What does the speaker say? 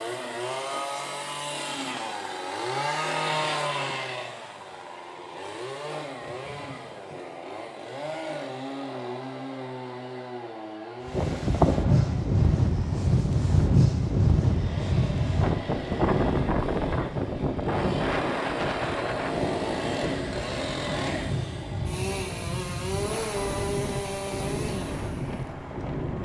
(no speech)